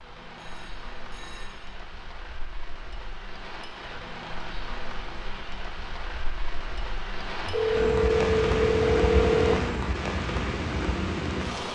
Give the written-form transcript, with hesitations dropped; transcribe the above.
(no speech)